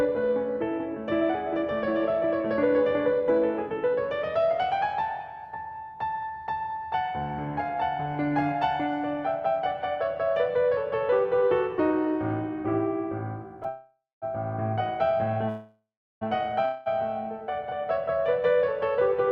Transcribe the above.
(no speech)